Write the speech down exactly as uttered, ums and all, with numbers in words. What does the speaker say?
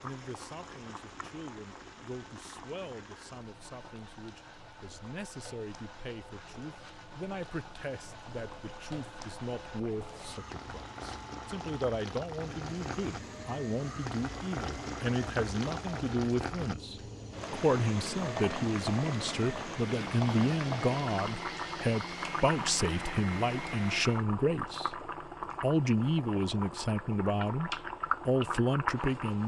And if the sufferings of children go to swell the sum of sufferings which is necessary to pay for truth, then I protest that the truth is not worth such a price. Simply that I don't want to do good, I want to do evil, and it has nothing to do with whims. Cord himself that he was a monster, but that in the end God had vouchsafed him light and shown grace. All doing evil is an excitement about him, all philanthropic and